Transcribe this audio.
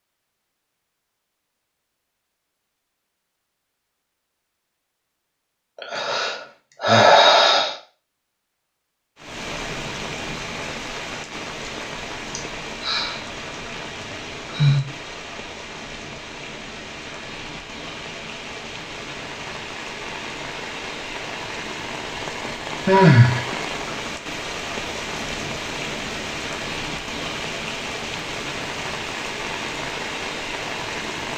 (no speech)